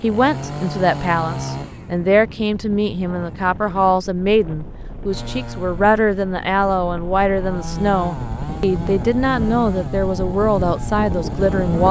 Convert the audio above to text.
He went into that palace, and there came to meet him in the copper halls a maiden whose cheeks were redder than the aloe and whiter than the snow. Indeed, they did not know that there was a world outside those glittering walls.